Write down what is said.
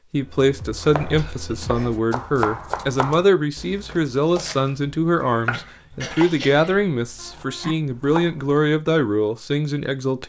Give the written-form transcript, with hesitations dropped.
He placed a sudden emphasis on the word her. As a mother receives her zealous sons into her arms, and through the gathering mists, foreseeing the brilliant glory of thy rule, sings in exultation.